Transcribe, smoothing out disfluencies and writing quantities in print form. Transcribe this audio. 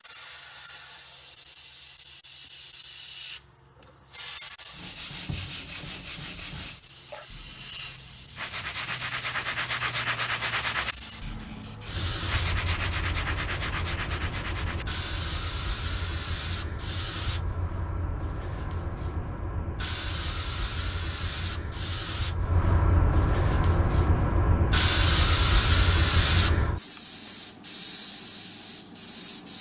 (no speech)